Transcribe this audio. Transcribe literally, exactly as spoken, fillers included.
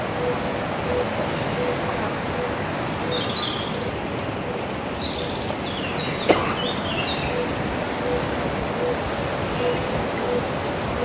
(no speech)